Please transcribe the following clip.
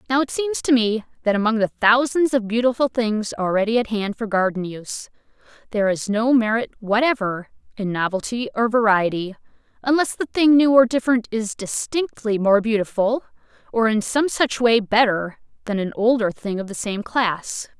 Now, it seems to me that among the thousands of beautiful things already at hand for garden use, there is no merit whatever in novelty or variety, unless the thing new or different is distinctly more beautiful, or in some such way better than an older thing of the same class.